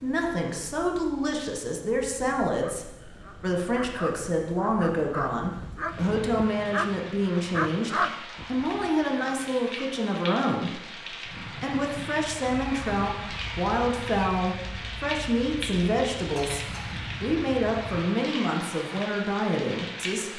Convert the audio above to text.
Nothing so delicious as their salads, for the French cooks had long ago gone, the hotel management being changed, and Molly had a nice little kitchen of her own. And with fresh salmon, trout, wild fowl, fresh meats and vegetables, we made up for many months of winter dieting.